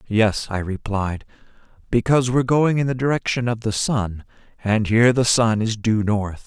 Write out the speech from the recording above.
"Yes," I replied, "because we're going in the direction of the sun, and here the sun is due north."